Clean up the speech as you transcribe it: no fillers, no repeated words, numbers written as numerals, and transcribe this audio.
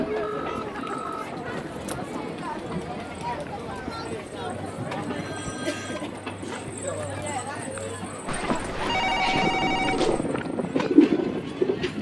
(no speech)